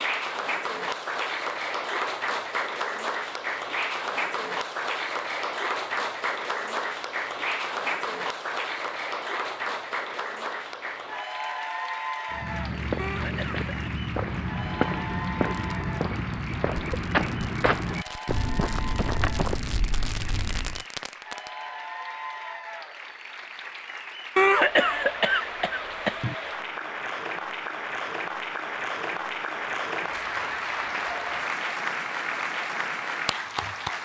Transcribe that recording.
(no speech)